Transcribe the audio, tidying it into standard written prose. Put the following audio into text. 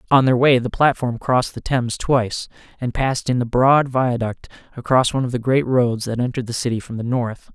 On their way, the platform crossed the Thames twice and passed in the broad viaduct across one of the great roads that entered the city from the north.